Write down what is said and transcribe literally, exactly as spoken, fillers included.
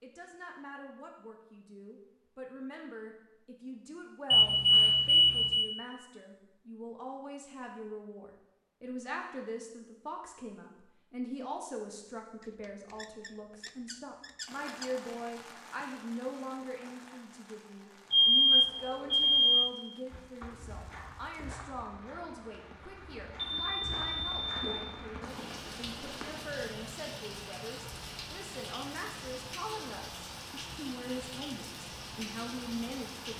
It does not matter what work you do, but remember, if you do it well and are faithful to your master, you will always have your reward. It was after this that the fox came up, and he also was struck with the bear's altered looks and stopped. My dear boy, I have no longer any food to give you, and you must go into the world and get it for yourself. I am strong, world's weight, quick here, fly to my help, cried Peter, and put your bird and said to his brothers, listen, our master is calling us. Ask him where his home is, and how he managed to